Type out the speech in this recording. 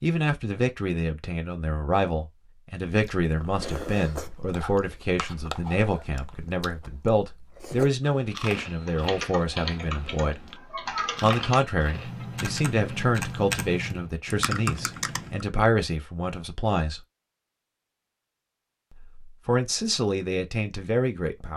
Even after the victory they obtained on their arrival, and a victory there must have been, or the fortifications of the naval camp could never have been built, there is no indication of their whole force having been employed. On the contrary, they seem to have turned to cultivation of the Chersonese, and to piracy for want of supplies. For in Sicily they attained to very great power.